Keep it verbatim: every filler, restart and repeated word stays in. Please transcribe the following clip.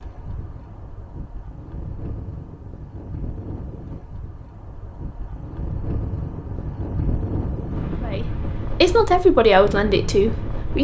It's not everybody I would lend it to.